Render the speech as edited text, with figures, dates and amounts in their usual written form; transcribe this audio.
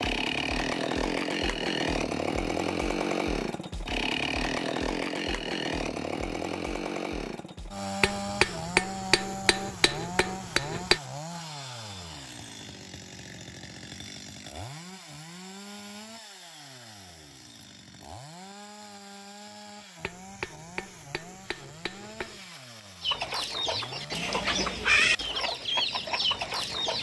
(no speech)